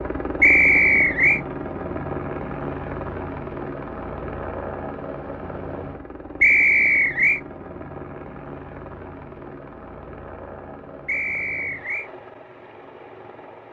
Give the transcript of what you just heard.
(no speech)